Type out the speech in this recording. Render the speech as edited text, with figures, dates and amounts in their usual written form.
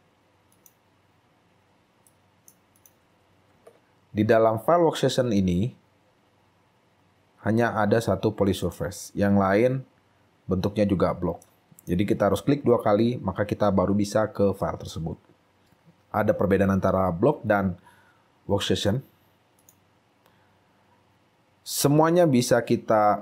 Di dalam file workstation ini hanya ada satu polysurface, yang lain bentuknya juga blok. Jadi kita harus klik 2 kali, maka kita baru bisa ke file tersebut. Ada perbedaan antara blok dan workstation. Semuanya bisa kita